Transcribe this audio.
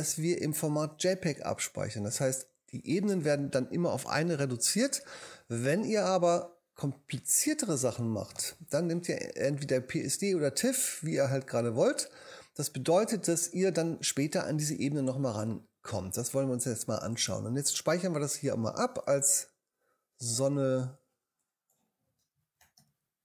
dass wir im Format JPEG abspeichern. Das heißt, die Ebenen werden dann immer auf eine reduziert. Wenn ihr aber kompliziertere Sachen macht, dann nehmt ihr entweder PSD oder TIFF, wie ihr halt gerade wollt. Das bedeutet, dass ihr dann später an diese Ebene nochmal rankommt. Das wollen wir uns jetzt mal anschauen. Und jetzt speichern wir das hier mal ab als Sonne